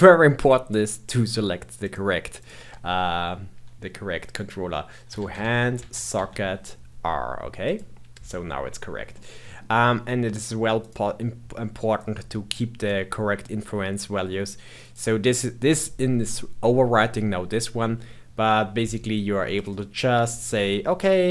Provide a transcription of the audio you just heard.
very important is to select the correct controller. So hand socket R, okay? So now it's correct. And it is well important to keep the correct influence values. So this overwriting now this one, but basically you are able to just say, okay,